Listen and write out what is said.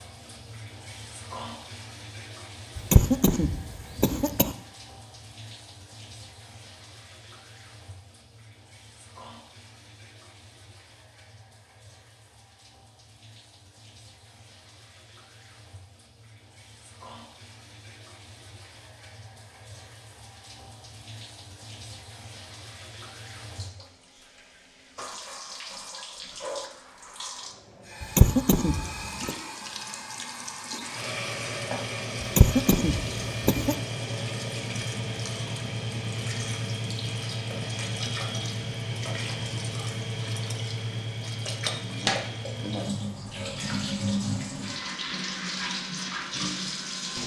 (no speech)